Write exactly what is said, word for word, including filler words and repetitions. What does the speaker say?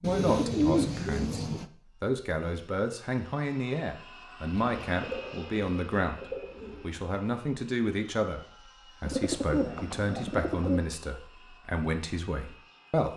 Why not? Asked Hans. Those gallows birds hang high in the air, and my camp will be on the ground. We shall have nothing to do with each other. As he spoke, he turned his back on the minister and went his way. Well,